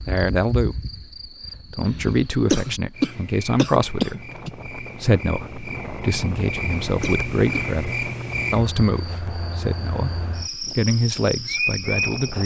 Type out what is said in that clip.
There, that'll do. Don't you be too affectionate, in case I'm cross with you, said Noah, disengaging himself with great gravity. Tell us to move, said Noah, getting his legs by gradual degrees